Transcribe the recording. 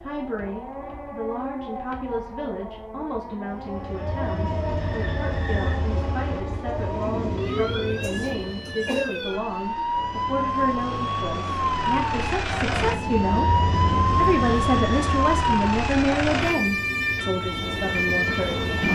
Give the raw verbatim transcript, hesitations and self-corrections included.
Highbury, the large and populous village, almost amounting to a town, where Hartfield, in spite of its separate walls and shrubberies and name, did really belong, afforded her no equals. And after such success, you know, everybody said that Mister Weston would never marry again. Soldiers discovered more courage.